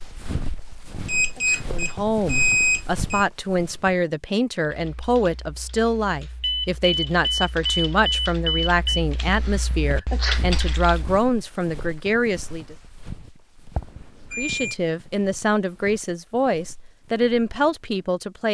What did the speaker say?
Home, a spot to inspire the painter and poet of still life, if they did not suffer too much from the relaxing atmosphere, and to draw groans from the gregariously appreciative in the sound of Grace's voice that it impelled people to play